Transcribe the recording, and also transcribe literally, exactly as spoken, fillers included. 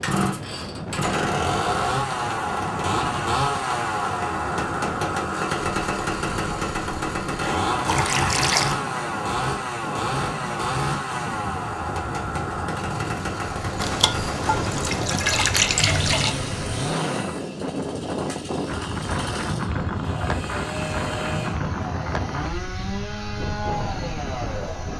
(no speech)